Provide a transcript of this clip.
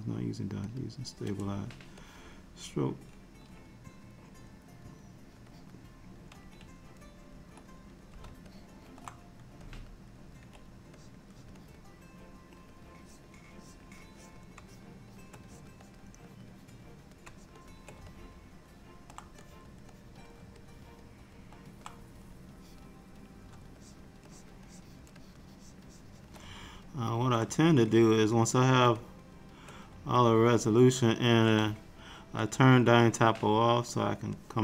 Not using dot, using stabilize stroke. What I tend to do is once I have all the resolution and I turn dyeing topo off so I can come